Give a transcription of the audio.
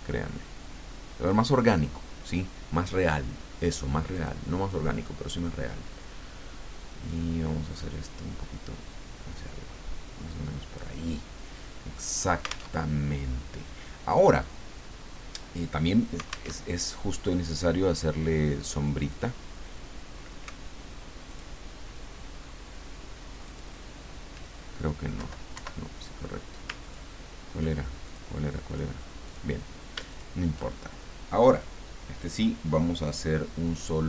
créanme. A ver, más orgánico, ¿sí? Más real, eso, más real. No más orgánico, pero sí más real. Y vamos a hacer esto un poquito hacia arriba, más o menos por ahí. Exactamente. Ahora, también es justo y necesario hacerle sombrita. Creo que no, sí, correcto. ¿Cuál era? Bien, no importa. Ahora, sí, vamos a hacer un solo